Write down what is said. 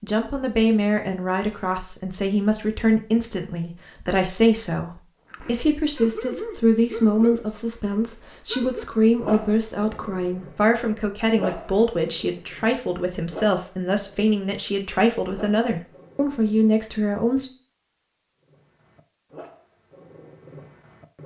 Jump on the bay mare and ride across and say he must return instantly, that I say so." If he persisted through these moments of suspense, she would scream or burst out crying. Far from coquetting with Boldwood, she had trifled with himself, and thus feigning that she had trifled with another. For you next to her own